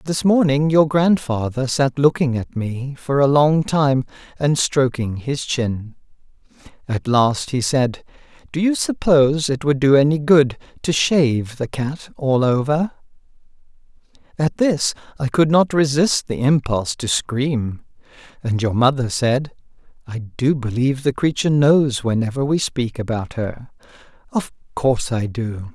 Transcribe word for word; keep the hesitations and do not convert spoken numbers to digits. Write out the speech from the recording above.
This morning your grandfather sat looking at me for a long time and stroking his chin. At last he said, "Do you suppose it would do any good to shave the cat all over?" At this I could not resist the impulse to scream, and your mother said, "I do believe the creature knows whenever we speak about her." "Of course I do,"